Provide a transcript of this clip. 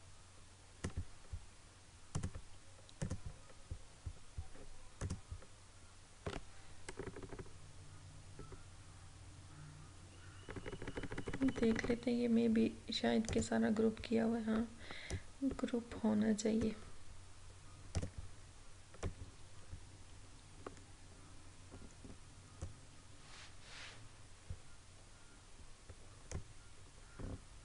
देख लेते हैं, ये मे बी शायद के सारा ग्रुप किया हुआ है। हाँ, ग्रुप होना चाहिए।